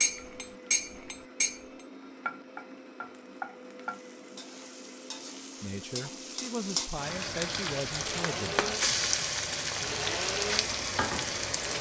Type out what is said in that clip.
Nature. She was as pious as she was intelligent.